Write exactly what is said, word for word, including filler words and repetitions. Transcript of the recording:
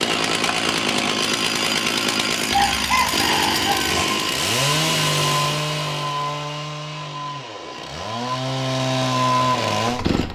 (no speech)